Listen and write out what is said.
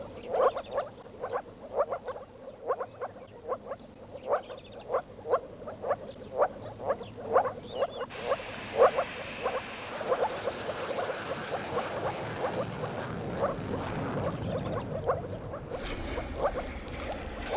(no speech)